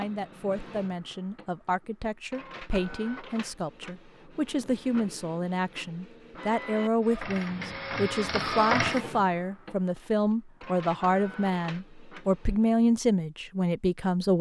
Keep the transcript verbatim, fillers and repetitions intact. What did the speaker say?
find that fourth dimension of architecture, painting, and sculpture, which is the human soul in action, that arrow with wings, which is the flash of fire from the film or the heart of man, or Pygmalion's image when it becomes aware.